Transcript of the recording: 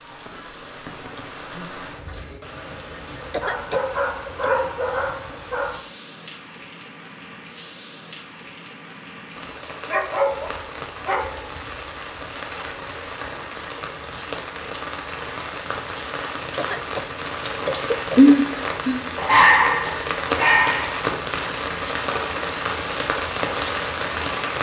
(no speech)